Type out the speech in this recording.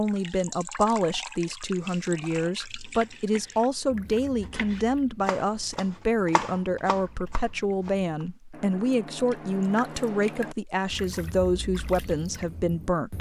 only been abolished these 200 years, but it is also daily condemned by us and buried under our perpetual ban. And we exhort you not to rake up the ashes of those whose weapons have been burnt.